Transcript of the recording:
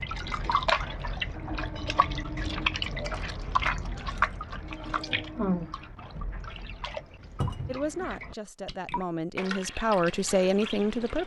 It was not just at that moment in his power to say anything to the purpose.